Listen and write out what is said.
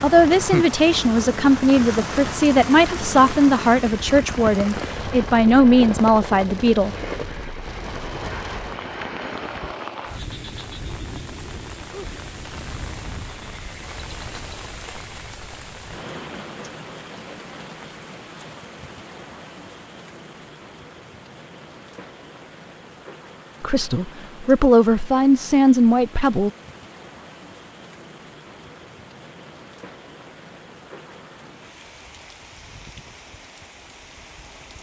Although this invitation was accompanied with a curtsy that might have softened the heart of a church warden, it by no means mollified the beetle. Crystal, ripple over fine sands and white pebbles.